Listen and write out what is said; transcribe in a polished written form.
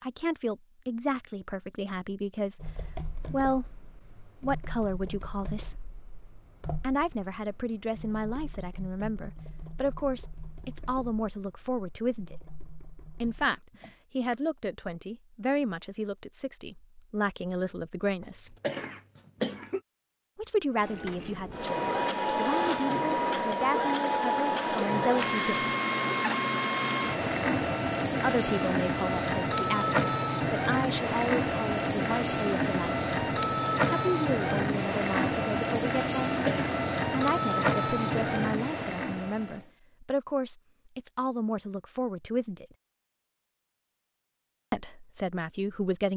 I can't feel exactly perfectly happy because, well, what color would you call this? And I've never had a pretty dress in my life that I can remember. But of course, it's all the more to look forward to, isn't it? In fact, he had looked at 20 very much as he looked at 60, lacking a little of the greyness. Which would you rather be if you had the choice? Divinely beautiful, or dazzlingly clever, or angelically good? Other people may call that trait the attitude, but I shall always call it the right way of delight. Have we really only another mile to go before we get home? And I've never had a pretty dress in my life that I can remember. But of course, it's all the more to look forward to, isn't it? Said Matthew, who was getting